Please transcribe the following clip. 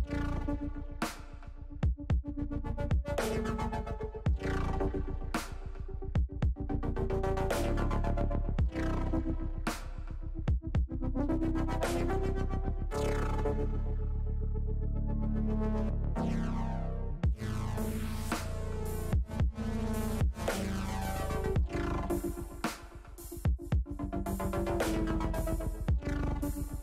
(no speech)